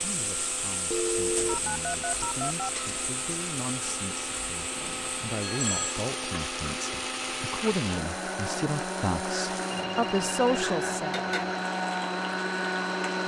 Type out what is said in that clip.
Completely nonsensical, and I will not fault the offensive. Accordingly, I sit off thus. Of the social set.